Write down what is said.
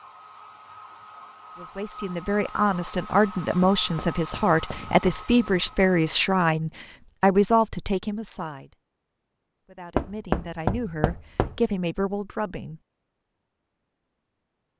He was wasting the very honest and ardent emotions of his heart at this feverish fairy's shrine. I resolved to take him aside, without admitting that I knew her, give him a verbal drubbing.